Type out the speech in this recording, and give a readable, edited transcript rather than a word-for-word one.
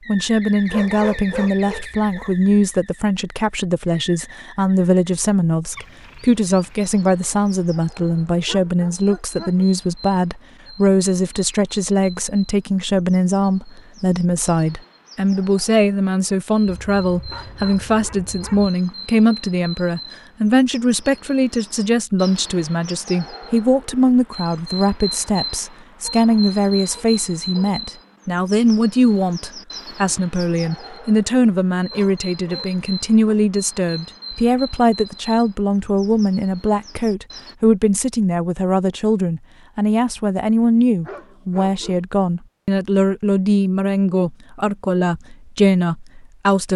When Sherbinin came galloping from the left flank with news that the French had captured the flèches and the village of Semenovsk, Kutuzov, guessing by the sounds of the battle and by Sherbinin's looks that the news was bad, rose as if to stretch his legs and, taking Sherbinin's arm, led him aside. M. de Beausset, the man so fond of travel, having fasted since morning, came up to the Emperor and ventured respectfully to suggest lunch to His Majesty. He walked among the crowd with rapid steps, scanning the various faces he met. "Now then, what do you want?" asked Napoleon, in the tone of a man irritated at being continually disturbed. Pierre replied that the child belonged to a woman in a black coat who had been sitting there with her other children, and he asked whether anyone knew where she had gone. "At Lodi, Marengo, Arcola, Jena, Austerlitz."